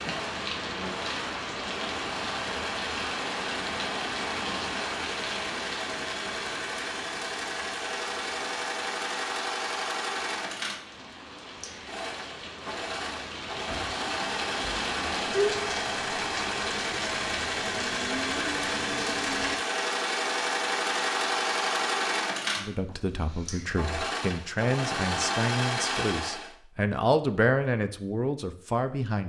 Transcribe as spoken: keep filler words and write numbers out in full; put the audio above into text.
Up to the top of the tree. King Trans and Skynine Spruce. And Aldebaran and its worlds are far behind.